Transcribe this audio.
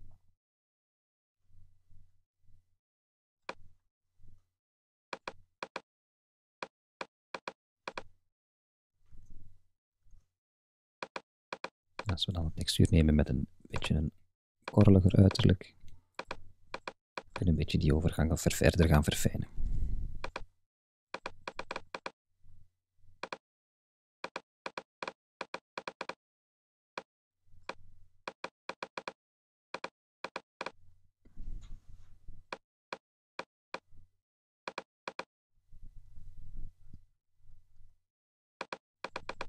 Als we dan het textuur nemen met een beetje een korreliger uiterlijk, en een beetje die overgang verder gaan verfijnen.